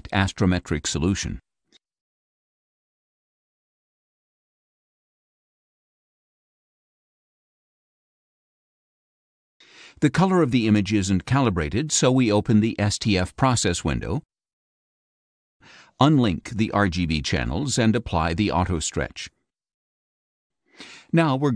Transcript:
astrometric solution. The color of the image isn't calibrated, so we open the STF process window, unlink the RGB channels, and apply the auto stretch. Now we're